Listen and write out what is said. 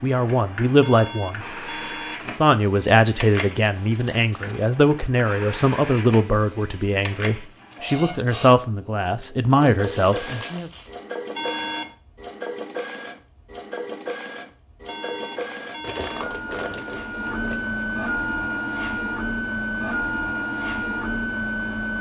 We are one. We live like one. Sonia was agitated again, and even angry, as though a canary or some other little bird were to be angry. She looked at herself in the glass, admired herself, and